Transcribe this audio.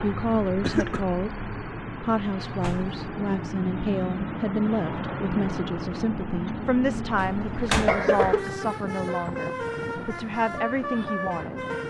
Few callers had called. Hothouse flowers, waxen and pale, had been left with messages of sympathy. From this time, the prisoner resolved to suffer no longer, but to have everything he wanted.